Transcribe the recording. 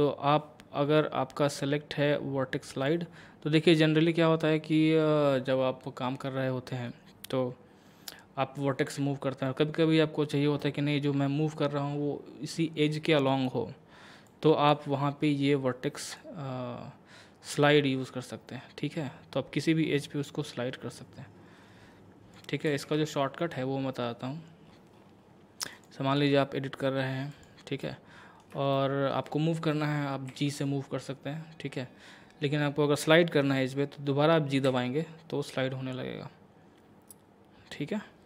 तो आप अगर आपका सेलेक्ट है वर्टेक्स स्लाइड, तो देखिए जनरली क्या होता है कि जब आप काम कर रहे होते हैं तो आप वर्टेक्स मूव करते हैं। कभी कभी आपको चाहिए होता है कि नहीं, जो मैं मूव कर रहा हूँ वो इसी एज के अलॉन्ग हो, तो आप वहाँ पे ये वर्टेक्स स्लाइड यूज़ कर सकते हैं। ठीक है, तो आप किसी भी एज पे उसको स्लाइड कर सकते हैं। ठीक है, इसका जो शॉर्टकट है वो मैं बताता हूँ। मान लीजिए आप एडिट कर रहे हैं, ठीक है, और आपको मूव करना है, आप जी से मूव कर सकते हैं। ठीक है, लेकिन आपको अगर स्लाइड करना है एज पे तो दोबारा आप जी दबाएंगे तो स्लाइड होने लगेगा। ठीक है।